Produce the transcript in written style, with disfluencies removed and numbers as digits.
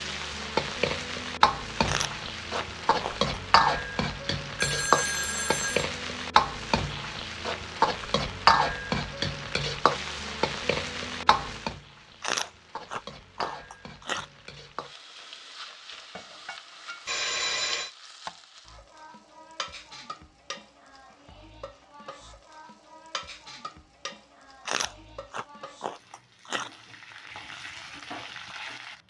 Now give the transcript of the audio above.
(no speech)